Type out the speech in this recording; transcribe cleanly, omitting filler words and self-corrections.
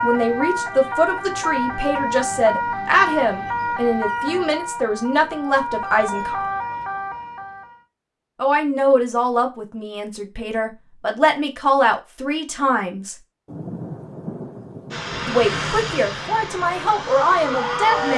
When they reached the foot of the tree, Peter just said, "At him!" and in a few minutes there was nothing left of Eisenkopf. "Oh, I know it is all up with me," answered Peter, "but let me call out 3 times. Wait, quick here, fly to my help, or I am a dead man!"